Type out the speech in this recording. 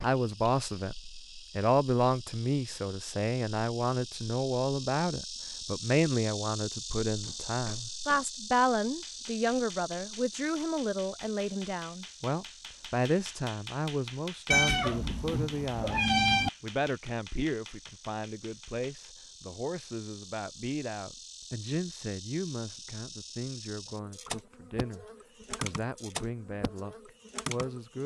I was boss of it. It all belonged to me, so to say, and I wanted to know all about it. But mainly I wanted to put in the time. Last Balin, the younger brother, withdrew him a little and laid him down. Well, by this time I was most down to the foot of the island. We better camp here if we can find a good place. The horses is about beat out. And Jin said you must count the things you're going to cook for dinner, because that will bring bad luck. Was as good